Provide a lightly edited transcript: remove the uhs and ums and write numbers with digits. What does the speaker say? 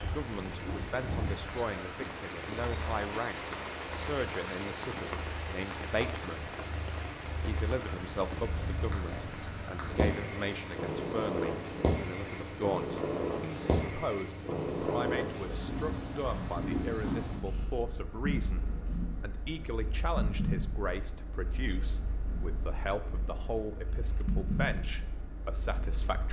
The government was bent on destroying a victim of no high rank, a surgeon in the city named Bateman. He delivered himself up to the government and gave information against Fernley and Elizabeth Gaunt. It's supposed that the primate was struck dumb by the irresistible force of reason and eagerly challenged his grace to produce, with the help of the whole episcopal bench, a satisfactory